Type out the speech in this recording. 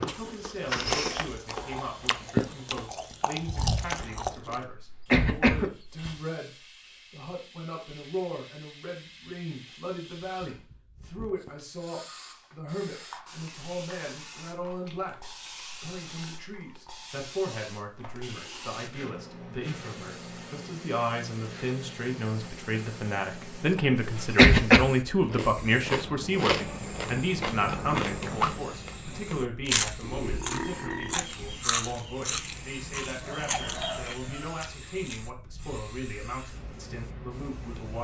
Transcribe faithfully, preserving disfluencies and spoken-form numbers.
Token sales broke through as they came up with the drifting boats, leading to the tragedy of the survivors. The water turned red. The hut went up in a roar, and a red rain flooded the valley. Through it I saw the hermit and a tall man clad all in black, coming from the trees. That forehead marked the dreamer, the idealist, the introvert, just as the eyes and the thin, straight nose betrayed the fanatic. Then came the consideration that only two of the buccaneer ships were seaworthy, and these could not accommodate the full force, particularly being at the moment insufficiently victualled for a long voyage. They say that hereafter there will be no ascertaining what the spoil really amounted. Winston, the loop grew to wide.